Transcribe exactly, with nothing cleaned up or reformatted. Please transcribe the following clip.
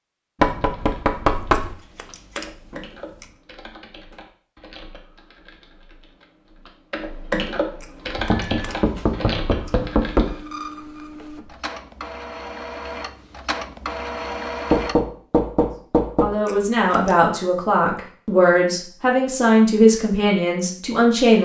Although it was now about two o'clock, words, having signed to his companions to unchain